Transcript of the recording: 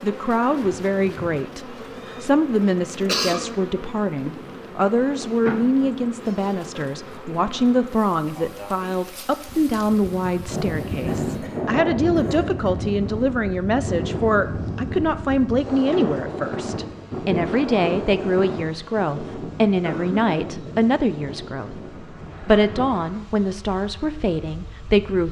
The crowd was very great. Some of the minister's guests were departing. Others were leaning against the banisters, watching the throng as it filed up and down the wide staircase. I had a deal of difficulty in delivering your message, for I could not find Blakeney anywhere at first. In every day they grew a year's growth, and in every night another year's growth. But at dawn, when the stars were fading, they grew